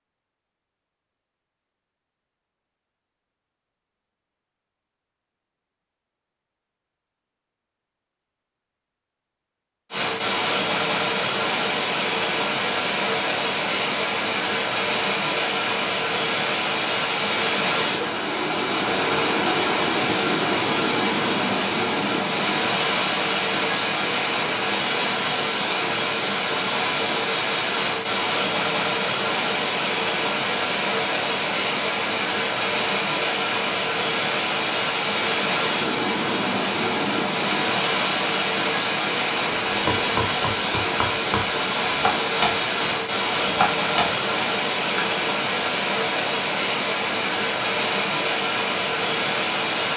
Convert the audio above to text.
(no speech)